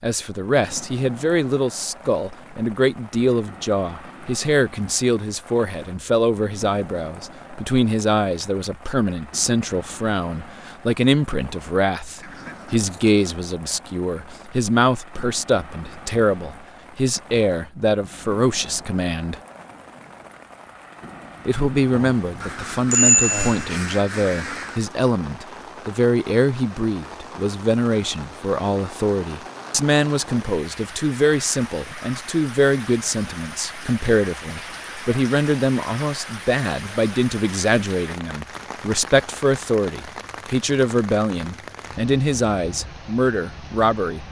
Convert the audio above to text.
As for the rest, he had very little skull and a great deal of jaw. His hair concealed his forehead and fell over his eyebrows. Between his eyes there was a permanent central frown, like an imprint of wrath. His gaze was obscure, his mouth pursed up and terrible, his air that of ferocious command. It will be remembered that the fundamental point in Javert, his element, the very air he breathed, was veneration for all authority. This man was composed of two very simple and two very good sentiments, comparatively, but he rendered them almost bad by dint of exaggerating them: respect for authority, hatred of rebellion, and in his eyes, murder, robbery,